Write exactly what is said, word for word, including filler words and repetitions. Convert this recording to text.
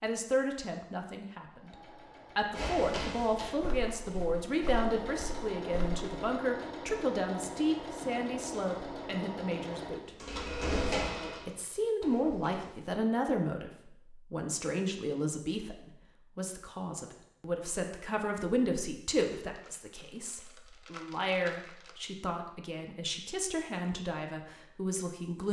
At his third attempt, nothing happened. At the fourth, the ball flew against the boards, rebounded briskly again into the bunker, trickled down the steep, sandy slope, and hit the Major's boot. It seemed more likely that another motive, one strangely Elizabethan, was the cause of it. It would have sent the cover of the window seat, too, if that was the case. Liar, she thought again as she kissed her hand to Diva, who was looking gloomy.